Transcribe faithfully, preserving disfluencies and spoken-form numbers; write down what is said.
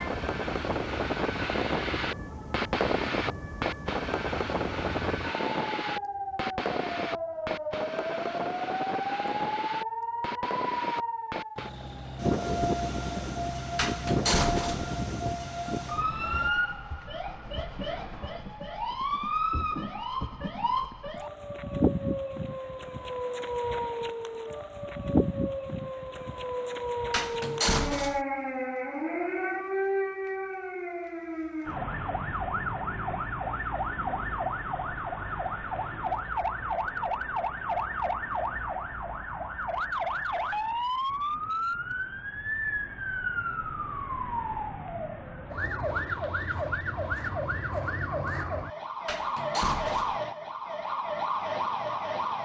(no speech)